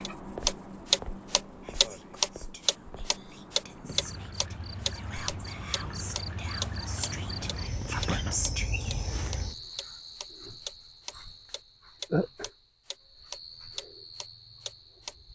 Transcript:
throughout the house and down the street for months to years.